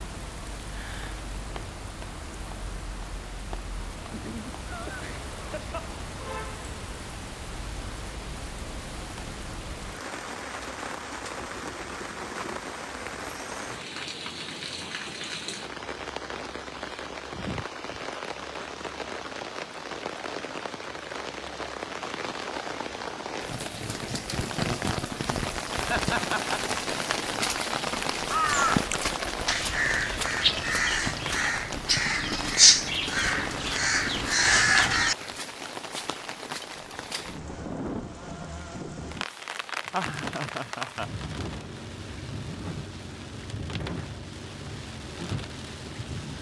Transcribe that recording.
(no speech)